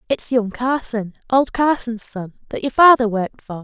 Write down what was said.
It's young Carson, old Carson's son, that your father worked for.